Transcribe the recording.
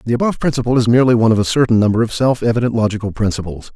The above principle is merely one of a certain number of self-evident logical principles.